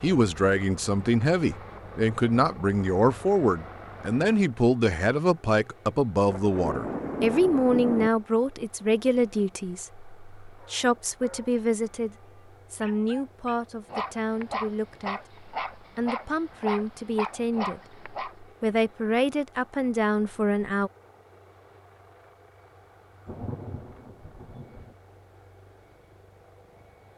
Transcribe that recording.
He was dragging something heavy and could not bring the oar forward, and then he pulled the head of a pike up above the water. Every morning now brought its regular duties. Shops were to be visited, some new part of the town to be looked at, and the pump room to be attended, where they paraded up and down for an hour.